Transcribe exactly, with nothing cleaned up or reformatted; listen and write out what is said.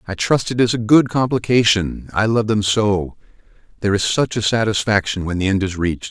I trust it is a good complication. I love them so. There is such a satisfaction when the end is reached.